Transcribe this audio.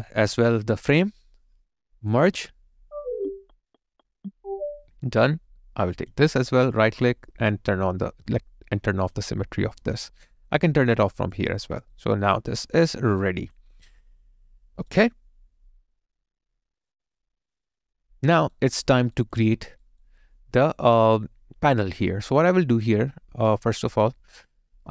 as well the frame, merge, done. I will take this as well, right click and turn on the and turn off the symmetry of this. I can turn it off from here as well. So now this is ready. Okay. Now it's time to create the panel here. So what I will do here, first of all,